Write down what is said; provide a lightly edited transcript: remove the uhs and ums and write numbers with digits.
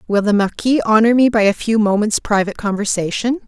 Will the Marquis honor me by a few moments' private conversation?